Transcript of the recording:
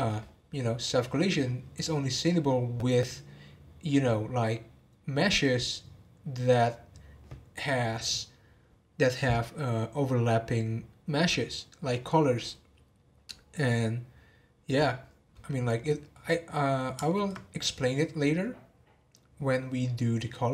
self-collision is only scalable with, like meshes that have overlapping meshes, like colors. And yeah, I mean, like I will explain it later when we do the color.